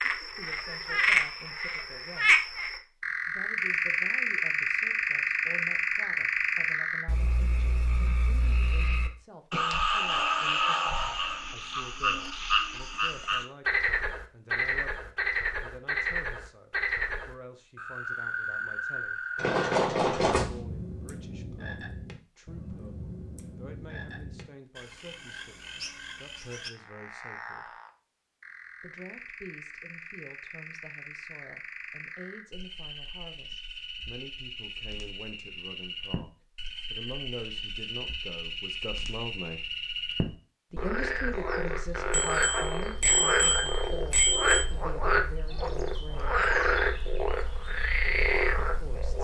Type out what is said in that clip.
the essential fat in typical rice. That it is the value of the surplus or net product of an economic agent, including the agent itself, that employed in the process. I sure do. And at first I liked it, and then I loved it, and then I tell her so, or else she finds it out without my telling. Born in British purple, true purple, though it may have been stained by circumstances, that purple is very sacred. The draft beast in the field turns the heavy soil and aids in the final harvest. Many people came and went at Rudden Park, but among those who did not go was Gus Mildmay. The industry that could exist without money, control, would be a very, very